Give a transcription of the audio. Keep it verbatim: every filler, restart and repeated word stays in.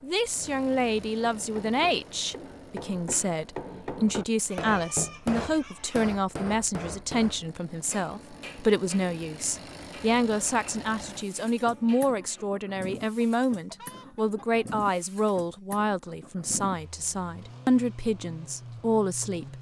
"This young lady loves you with an H," the king said, introducing Alice in the hope of turning off the messenger's attention from himself. But it was no use. The Anglo-Saxon attitudes only got more extraordinary every moment, while the great eyes rolled wildly from side to side. A hundred pigeons, all asleep,